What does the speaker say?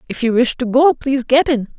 If you wish to go, please get in.